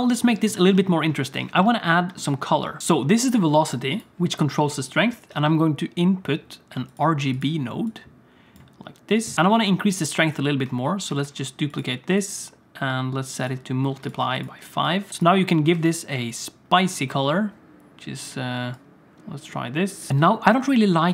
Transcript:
Let's make this a little bit more interesting. I want to add some color. So this is the velocity, which controls the strength, and I'm going to input an RGB node like this. And I want to increase the strength a little bit more. So let's just duplicate this and let's set it to multiply by 5. So now you can give this a spicy color, which is, let's try this. And now I don't really like